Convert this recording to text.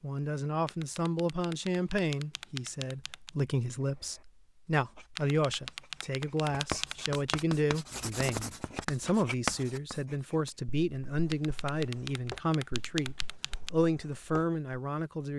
"One doesn't often stumble upon champagne," he said, licking his lips. "Now, Alyosha, take a glass, show what you can do, and bang." And some of these suitors had been forced to beat an undignified and even comic retreat, owing to the firm and ironical